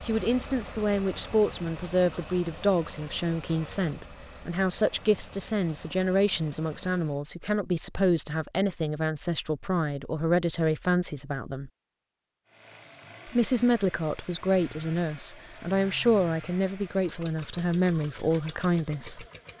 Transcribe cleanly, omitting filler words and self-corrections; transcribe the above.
He would instance the way in which sportsmen preserve the breed of dogs who have shown keen scent, and how such gifts descend for generations amongst animals who cannot be supposed to have anything of ancestral pride or hereditary fancies about them. Mrs. Medlicott was great as a nurse, and I am sure I can never be grateful enough to her memory for all her kindness.